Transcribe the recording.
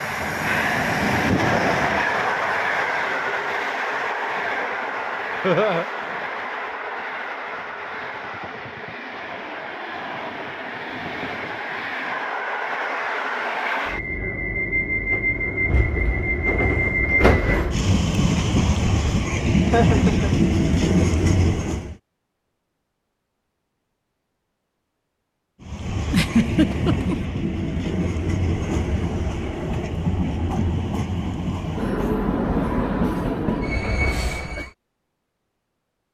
(no speech)